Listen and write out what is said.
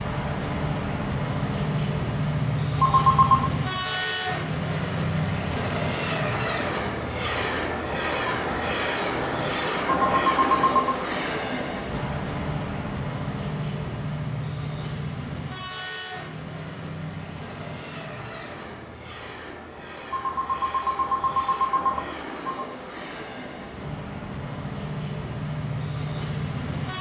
(no speech)